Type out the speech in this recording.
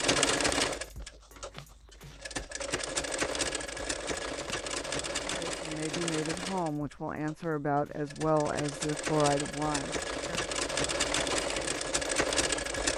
Maybe made at home, which we'll answer about as well as the fluoride of lime.